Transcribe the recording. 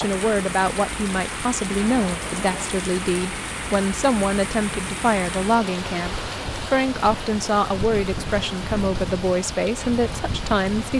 a word about what he might possibly know of the dastardly deed when someone attempted to fire the logging camp. Frank often saw a worried expression come over the boy's face, and at such times he